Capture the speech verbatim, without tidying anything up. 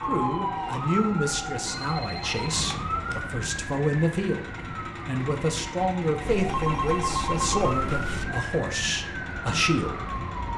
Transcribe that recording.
True, a new mistress now I chase, the first foe in the field, and with a stronger faith embrace a sword, a horse, a shield.